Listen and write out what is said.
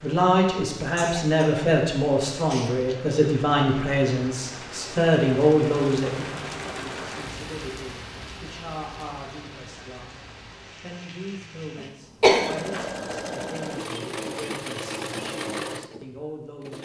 The light is perhaps never felt more strongly as a divine presence stirring all those which are our deepest love. And in these moments,